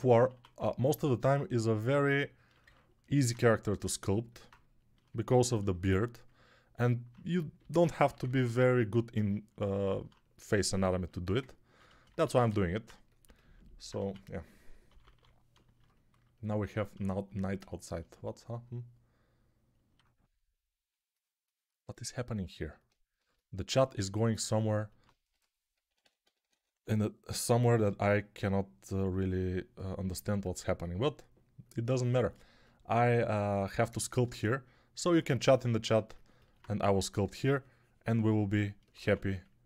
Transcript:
for most of the time is a very easy character to sculpt because of the beard, and you don't have to be very good in face anatomy to do it. That's why I'm doing it. So yeah. Now we have night outside. What's happening? What is happening here? The chat is going somewhere somewhere that I cannot really understand what's happening, but it doesn't matter. I have to sculpt here, so you can chat in the chat and I will sculpt here and we will be happy